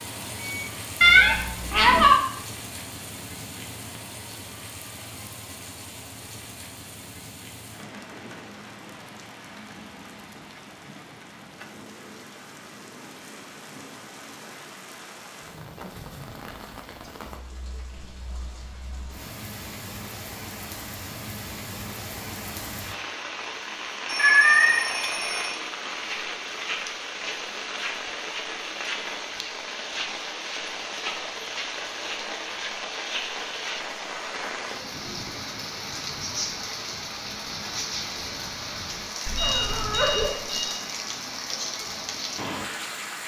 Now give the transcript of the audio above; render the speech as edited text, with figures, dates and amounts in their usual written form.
(no speech)